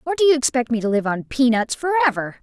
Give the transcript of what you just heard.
Or do you expect me to live on peanuts forever?